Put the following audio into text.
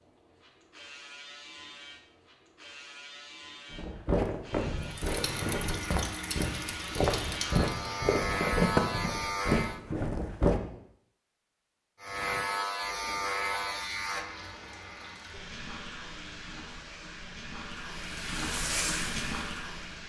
(no speech)